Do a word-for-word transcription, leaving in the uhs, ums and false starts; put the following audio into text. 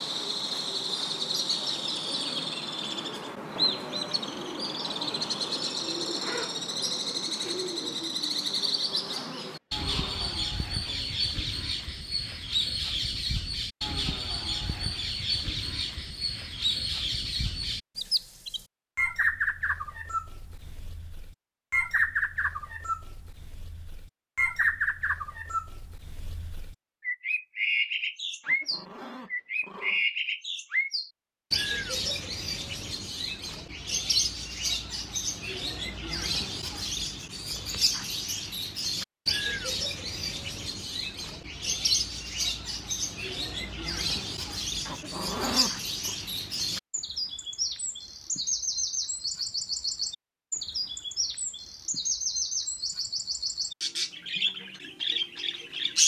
(no speech)